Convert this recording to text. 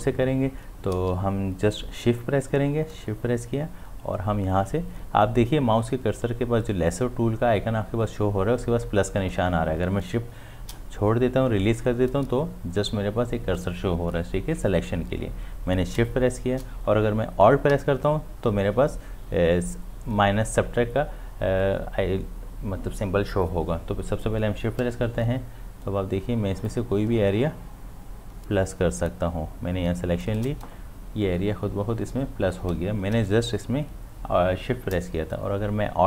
से करेंगे तो हम जस्ट शिफ्ट प्रेस करेंगे, शिफ्ट प्रेस किया और हम यहाँ से आप देखिए माउस के कर्सर के पास जो लेसर टूल का आइकन आपके पास शो हो रहा है उसके पास प्लस का निशान आ रहा है। अगर मैं शिफ्ट छोड़ देता हूँ, रिलीज़ कर देता हूँ तो जस्ट मेरे पास एक कर्सर शो हो रहा है, ठीक है, सिलेक्शन के लिए मैंने शिफ्ट प्रेस किया। और अगर मैं ऑल्ट प्रेस करता हूँ तो मेरे पास माइनस सब्ट्रैक्ट का मतलब सिंबल शो होगा। तो सबसे पहले हम शिफ्ट प्रेस करते हैं। तो आप देखिए मैं इसमें से कोई भी एरिया प्लस कर सकता हूँ। मैंने यहाँ सिलेक्शन ली, ये एरिया खुद ब खुद इसमें प्लस हो गया, मैंने जस्ट इसमें शिफ्ट प्रेस किया था। और अगर मैं